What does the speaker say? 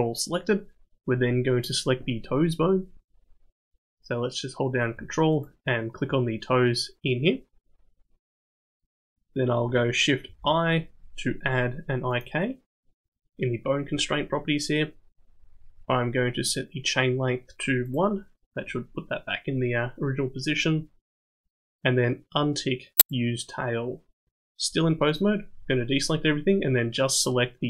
all selected, we're then going to select the toes bone. So let's just hold down Control and click on the toes in here. Then I'll go Shift I to add an IK. In the bone constraint properties here, I'm going to set the chain length to 1. That should put that back in the original position. And then untick Use Tail. Still in pose mode, I'm going to deselect everything and then just select the